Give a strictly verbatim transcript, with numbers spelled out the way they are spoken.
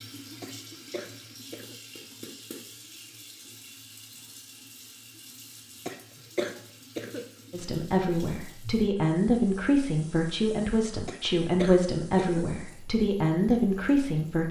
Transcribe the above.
Wisdom everywhere, to the end of increasing virtue and wisdom. Virtue and wisdom everywhere, to the end of increasing virtue.